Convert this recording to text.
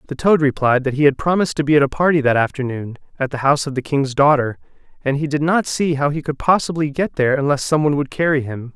The toad replied that he had promised to be at a party that afternoon at the house of the king's daughter, and he did not see how he could possibly get there unless someone would carry him.